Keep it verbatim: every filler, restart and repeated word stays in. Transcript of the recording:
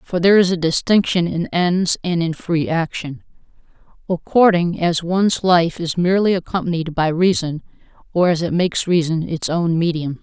for there is a distinction in ends and in free action. According as one's life is merely accompanied by reason, or as it makes reason its own medium.